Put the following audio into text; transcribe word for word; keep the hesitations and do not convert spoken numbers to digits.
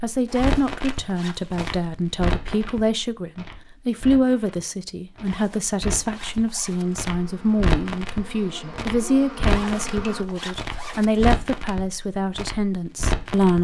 As they dared not return to Baghdad and tell the people their chagrin, they flew over the city and had the satisfaction of seeing signs of mourning and confusion. The vizier came as he was ordered, and they left the palace without attendants. Lan